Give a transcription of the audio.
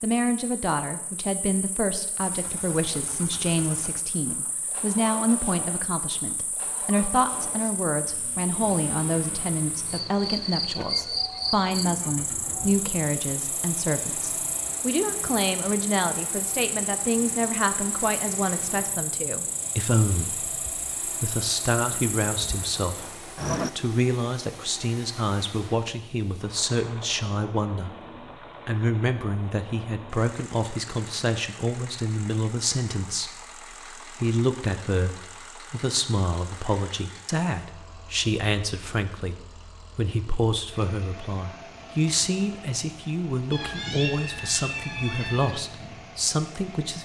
The marriage of a daughter, which had been the first object of her wishes since Jane was 16, was now on the point of accomplishment, and her thoughts and her words ran wholly on those attendants of elegant nuptials, fine muslins, new carriages, and servants. We do not claim originality for the statement that things never happen quite as one expects them to. If only, with a start he roused himself, to realize that Christina's eyes were watching him with a certain shy wonder, and remembering that he had broken off his conversation almost in the middle of a sentence, he looked at her with a smile of apology. "Dad," she answered frankly, when he paused for her reply, "you seem as if you were looking always for something you have lost, something which is